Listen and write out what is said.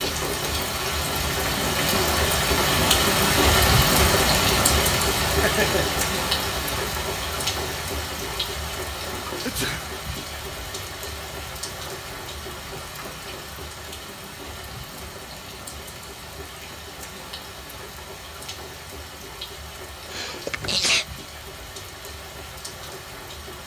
(no speech)